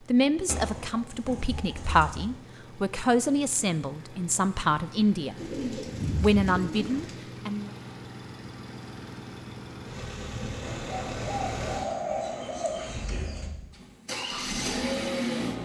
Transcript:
The members of a comfortable picnic party were cosily assembled in some part of India when an unbidden and